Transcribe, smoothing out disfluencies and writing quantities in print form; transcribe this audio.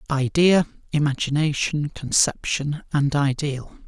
idea, imagination, conception and ideal.